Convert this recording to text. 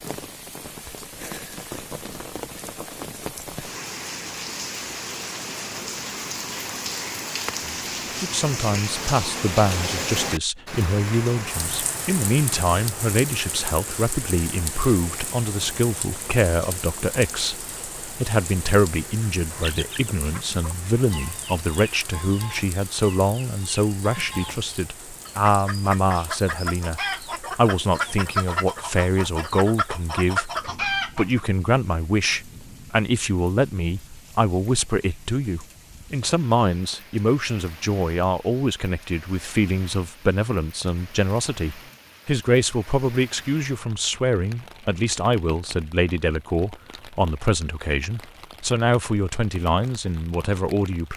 It sometimes passed the bounds of justice in her eulogiums. In the meantime, her ladyship's health rapidly improved under the skillful care of Dr. X. It had been terribly injured by the ignorance and villainy of the wretch to whom she had so long and so rashly trusted. "Ah, mamma," said Helena, "I was not thinking of what fairies or gold can give, but you can grant my wish, and if you will let me, I will whisper it to you." In some minds, emotions of joy are always connected with feelings of benevolence and generosity. "His Grace will probably excuse you from swearing, at least I will," said Lady Delacour, on the present occasion. "So now for your 20 lines, in whatever order you